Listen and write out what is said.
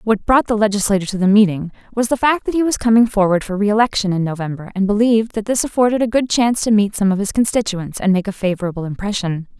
What brought the legislator to the meeting was the fact that he was coming forward for re-election in November and believed that this afforded a good chance to meet some of his constituents and make a favorable impression.